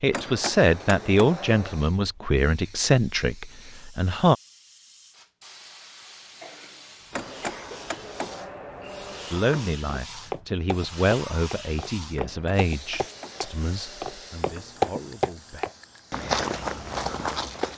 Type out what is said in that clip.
It was said that the old gentleman was queer and eccentric, and lonely life till he was well over 80 years of age. Customers and this horrible